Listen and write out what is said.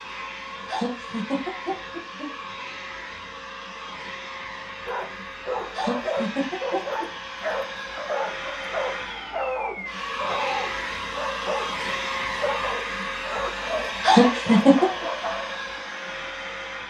(no speech)